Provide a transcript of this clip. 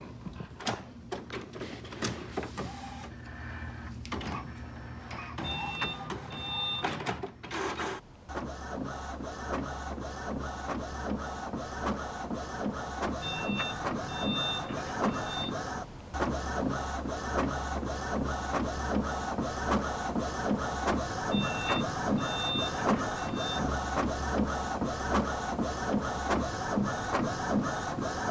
(no speech)